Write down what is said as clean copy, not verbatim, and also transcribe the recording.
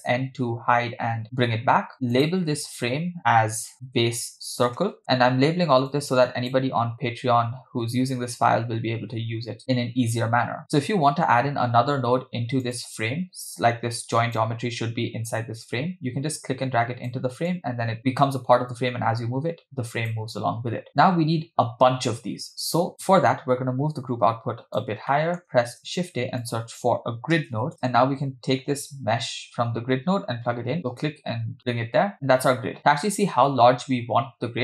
end to hide and bring it back. Label this frame as base circle, and I'm labeling all of this so that anybody on Patreon who's using this file will be able to use it in an easier manner. So if you want to add in another node into this frame, like this join geometry should be inside this frame, you can just click and drag it into the frame, and then it becomes a part of the frame, and as you move it, the frame moves along with it. Now we need a bunch of these. So for that, we're going to move the group output a bit higher, press Shift-A and search for a grid node. And now we can take this mesh from the grid node and plug it in. So click and bring it there. And that's our grid. To actually see how large we want the grid,